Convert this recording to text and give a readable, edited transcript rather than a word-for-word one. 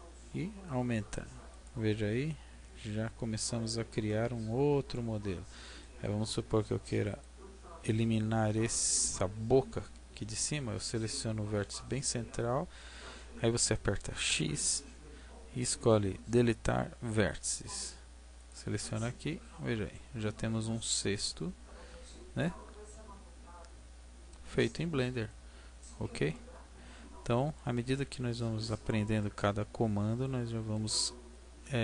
e aumentando. Veja aí, já começamos a criar um outro modelo. Aí vamos supor que eu queira eliminar essa boca aqui de cima. Eu seleciono o vértice bem central, aí você aperta X e escolhe deletar vértices. Seleciona aqui, veja aí, já temos um cesto, né, feito em Blender, ok? Então, à medida que nós vamos aprendendo cada comando, nós já vamos